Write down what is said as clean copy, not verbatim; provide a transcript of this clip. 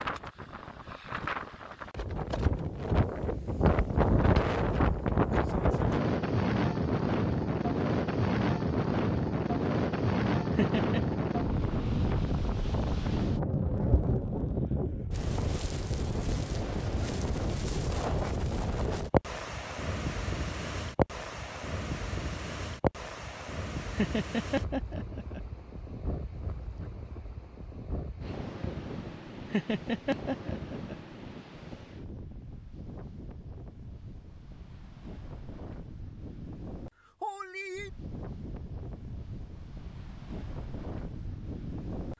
Holy